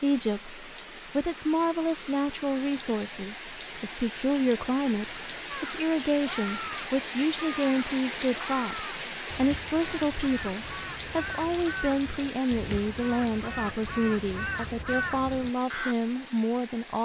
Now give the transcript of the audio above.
Egypt, with its marvelous natural resources, its peculiar climate, its irrigation, which usually guarantees good crops, and its versatile people, has always been preeminently the land of opportunity. That their father loved him more than all